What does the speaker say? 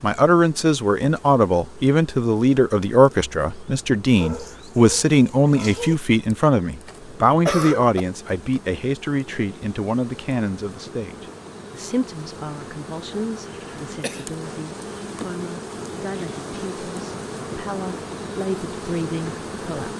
My utterances were inaudible even to the leader of the orchestra, Mr. Dean, who was sitting only a few feet in front of me. Bowing to the audience, I beat a hasty retreat into one of the cannons of the stage. The symptoms are convulsions, insensibility, coma, dilated pupils, pallor, laboured breathing, collapse.